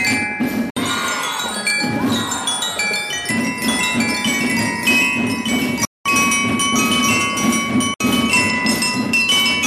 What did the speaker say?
(no speech)